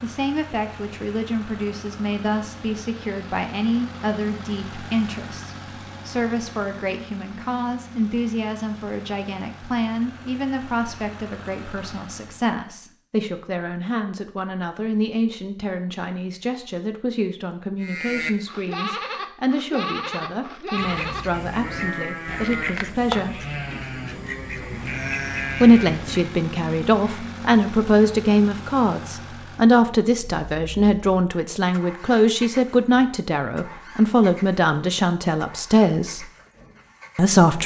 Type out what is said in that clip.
The same effect which religion produces may thus be secured by any other deep interest: service for a great human cause, enthusiasm for a gigantic plan, even the prospect of a great personal success. They shook their own hands at one another in the ancient Terran Chinese gesture that was used on communication screens, and assured each other, immense rather absently, that it was a pleasure. When at length she had been carried off, Anna proposed a game of cards, and after this diversion had drawn to its languid close, she said good night to Darrow and followed Madame de Chantelle upstairs. Yes, after